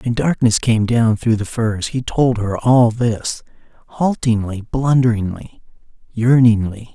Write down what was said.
and darkness came down through the firs. He told her all this, haltingly, blunderingly, yearningly.